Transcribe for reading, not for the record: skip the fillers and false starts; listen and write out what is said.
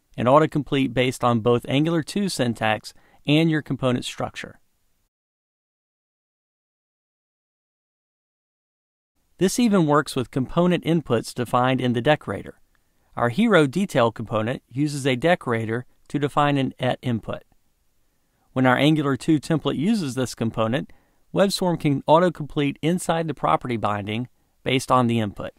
and autocomplete based on both Angular 2 syntax and your component structure. This even works with component inputs defined in the decorator. Our hero detail component uses a decorator to define an et input. When our Angular 2 template uses this component, WebStorm can autocomplete inside the property binding based on the input.